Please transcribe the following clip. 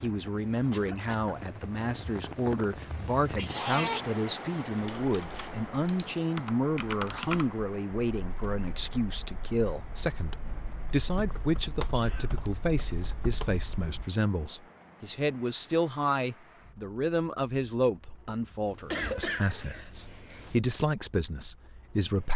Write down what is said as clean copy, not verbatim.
He was remembering how, at the master's order, Bart had crouched at his feet in the wood, an unchained murderer hungrily waiting for an excuse to kill. Second, decide which of the 5 typical faces his face most resembles. His head was still high, the rhythm of his lope unfaltering. Assets. He dislikes business, is repelled